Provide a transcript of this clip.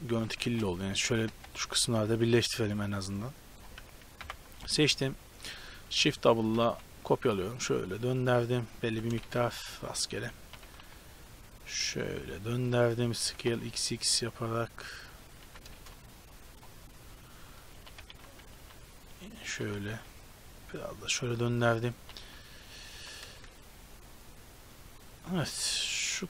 görüntü kirli oldu. Yani şöyle şu kısımlarda birleştirelim en azından. Seçtim. Shift double'la kopyalıyorum. Şöyle döndürdüm. Belli bir miktar rastgele. Şöyle döndürdüm. Scale XX yaparak şöyle biraz da şöyle döndürdüm. Evet, şu